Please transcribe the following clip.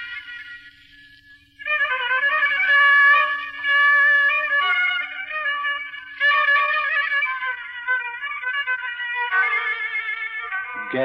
(no speech)